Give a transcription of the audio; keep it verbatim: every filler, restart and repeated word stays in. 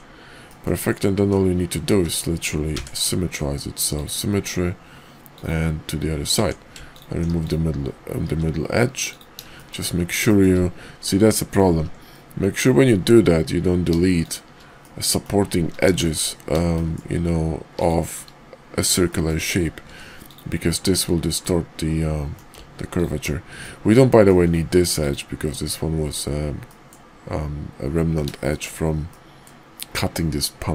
Perfect, and then all you need to do is literally symmetrize it. So symmetry, and to the other side. I remove the middle, um, the middle edge. Just make sure you see, that's a problem. Make sure when you do that you don't delete supporting edges, um, you know, of a circular shape, because this will distort the um, the curvature. We don't, by the way, need this edge because this one was um, um, a remnant edge from cutting this punch.